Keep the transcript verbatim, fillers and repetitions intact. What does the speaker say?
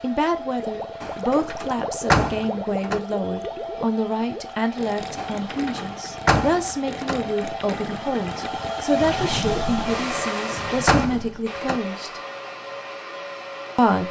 In bad weather, both flaps of the gangway were lowered on the right and left hand hinges, thus making a roof over the hold, so that the ship in heavy seas was hermetically closed. five.